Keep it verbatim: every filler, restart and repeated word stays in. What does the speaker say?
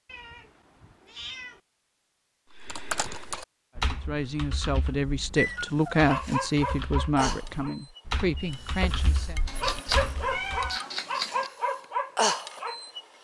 It's raising herself at every step to look out and see if it was Margaret coming. Creeping, cranching sound.